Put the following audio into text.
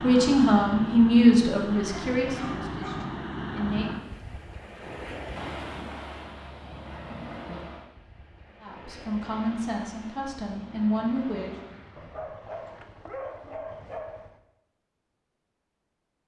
Reaching home, he mused over his curious superstition innate from common sense and custom, and one who wished